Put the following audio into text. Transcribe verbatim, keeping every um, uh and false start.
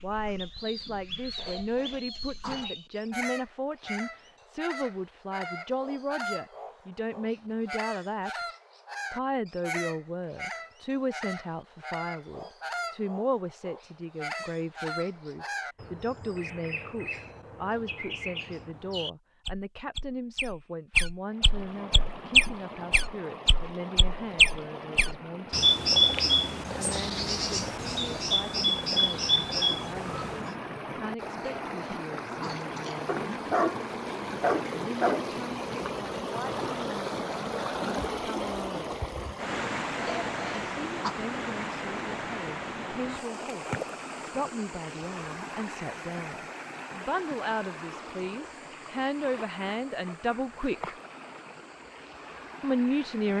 Why, in a place like this where nobody puts in but gentlemen of fortune, silver would fly with Jolly Roger. You don't make no doubt of that. Tired though we all were, two were sent out for firewood. Two more were set to dig a grave for Redruth. The doctor was named Cook. I was put sentry at the door, and the captain himself went from one to another, keeping up our spirits and lending a hand wherever it was wanted. A man who has been three years fighting his nerves before the bandages can't expect to appear at some usual hour. And in that time, right from the come along. The senior Benjamin came to a halt, got me by the arm, and sat down. Bundle out of this, please. Hand over hand and double quick. I'm a mutineer.